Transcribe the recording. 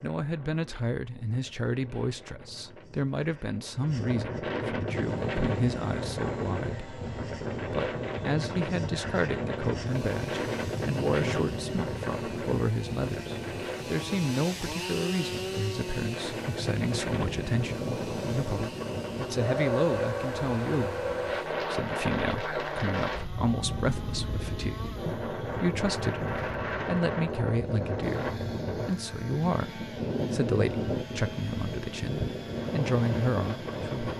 Noah had been attired in his charity boy's dress. There might have been some reason for Drew opening his eyes so wide. But as he had discarded the coat and badge, and wore a short smock frock over his leathers, there seemed no particular reason for his appearance exciting so much attention in the public. "It's a heavy load, I can tell you," said the female, coming up almost breathless with fatigue. "You trusted me, and let me carry it like a deer. And so you are," said the lady, chucking him under the chin, and drawing her arm through